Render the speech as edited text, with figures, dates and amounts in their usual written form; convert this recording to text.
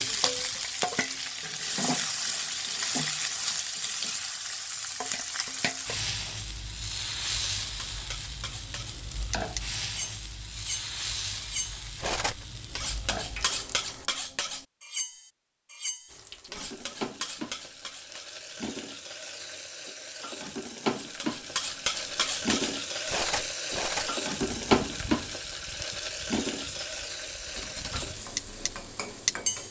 (no speech)